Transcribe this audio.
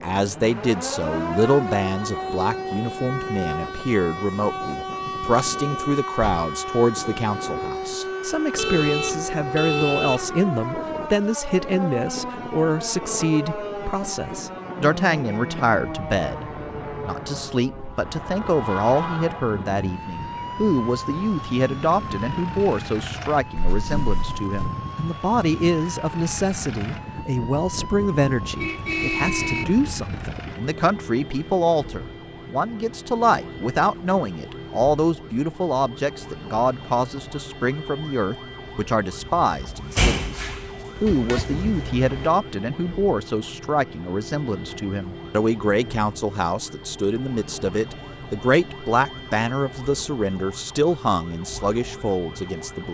As they did so, little bands of black uniformed men appeared remotely, thrusting through the crowds towards the council house. Some experiences have very little else in them than this hit and miss or succeed process. D'Artagnan retired to bed, not to sleep, but to think over all he had heard that evening. Who was the youth he had adopted, and who bore so striking a resemblance to him? And the body is, of necessity, a wellspring of energy. It has to do something. In the country, people alter. One gets to like, without knowing it, all those beautiful objects that God causes to spring from the earth, which are despised in cities. Who was the youth he had adopted, and who bore so striking a resemblance to him? The shadowy gray council house that stood in the midst of it, the great black banner of the surrender, still hung in sluggish folds against the blue.